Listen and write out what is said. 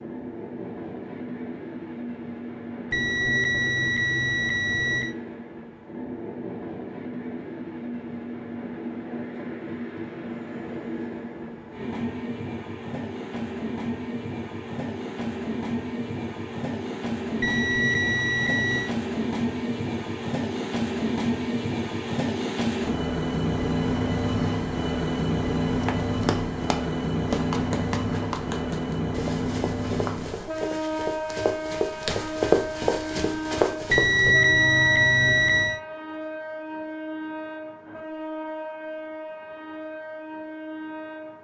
(no speech)